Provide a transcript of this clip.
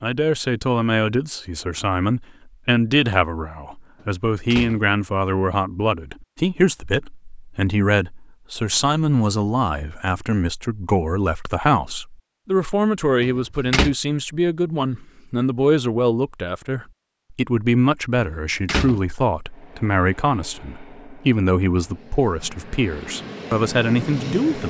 I dare say Tolomeo did see Sir Simon, and did have a row, as both he and grandfather were hot-blooded. Here's the bit." And he read, "Sir Simon was alive after Mr. Gore left the house. The reformatory he was put into seems to be a good one, and the boys are well looked after." It would be much better, she truly thought, to marry Coniston, even though he was the poorest of peers. None of us had anything to do with them.